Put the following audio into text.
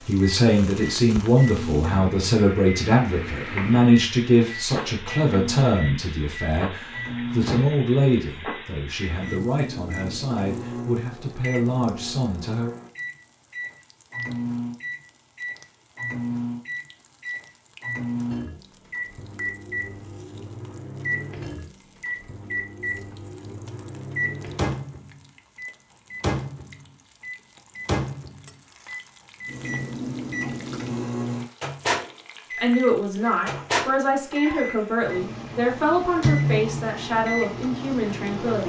He was saying that it seemed wonderful how the celebrated advocate had managed to give such a clever turn to the affair that an old lady, though she had the right on her side, would have to pay a large sum to her. I knew it was not, for as I scanned her covertly, there fell upon her face that shadow of inhuman tranquility.